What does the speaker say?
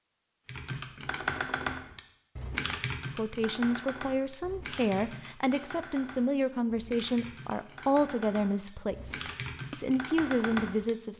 Quotations require some care, and except in familiar conversation are altogether misplaced. This infuses into visits of